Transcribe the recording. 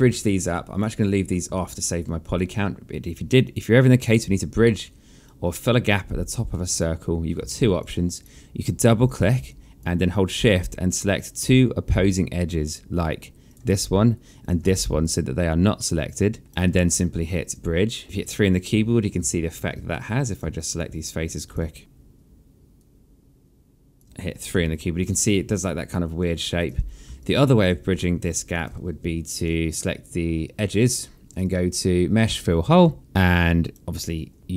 bridge these up. I'm actually going to leave these off to save my poly count. But if you're ever in the case we need to bridge or fill a gap at the top of a circle, you've got two options. You could double click and then hold shift and select two opposing edges like this one and this one so that they are not selected, and then simply hit bridge. If you hit 3 on the keyboard, you can see the effect that has. If I just select these faces quick, hit 3 on the keyboard, you can see it does like that kind of weird shape. The other way of bridging this gap would be to select the edges and go to mesh fill hole, and obviously